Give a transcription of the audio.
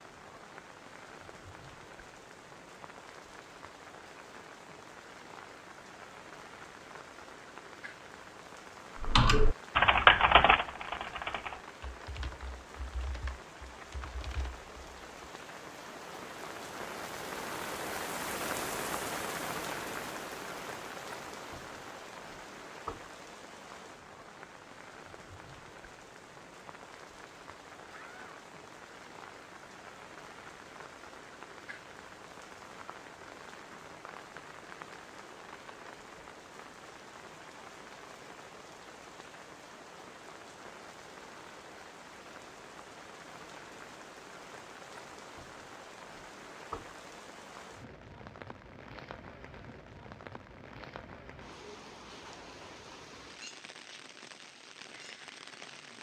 (no speech)